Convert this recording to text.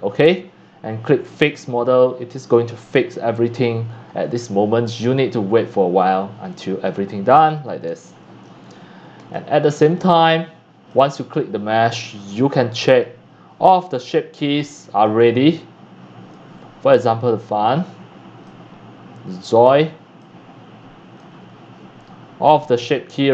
okay, and click Fix Model. It is going to fix everything at this moment. You need to wait for a while until everything done like this. And at the same time, once you click the mesh, you can check all of the shape keys are ready. For example, the fan, the joy, all of the shape key